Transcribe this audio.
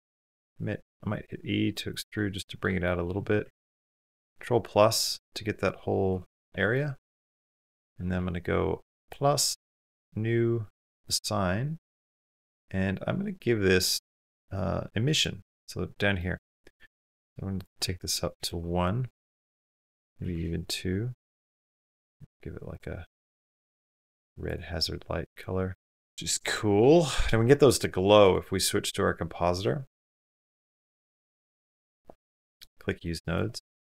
I might hit E to extrude just to bring it out a little bit. Control plus to get that whole area. And then I'm going to go plus new assign. And I'm going to give this emission. So down here, I'm going to take this up to 1, maybe even 2. Give it like a red hazard light color, which is cool. And we can get those to glow if we switch to our compositor. Click use nodes.